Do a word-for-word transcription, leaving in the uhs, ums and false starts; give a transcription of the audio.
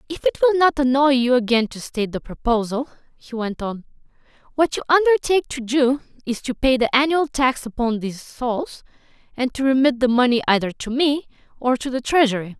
If it will not annoy you again to state the proposal, he went on, what you undertake to do is to pay the annual tax upon these souls and to remit the money either to me or to the treasury.